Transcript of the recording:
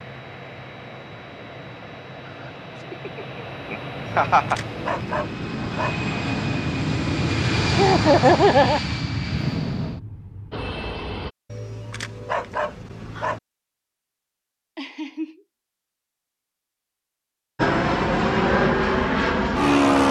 (no speech)